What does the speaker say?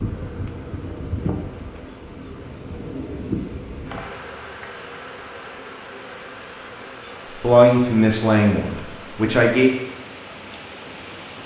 belonging to Miss Langmore, which I gave